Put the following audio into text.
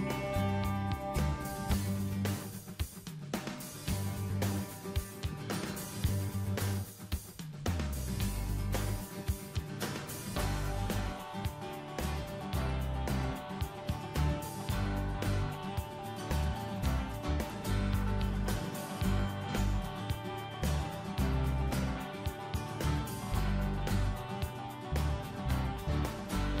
(no speech)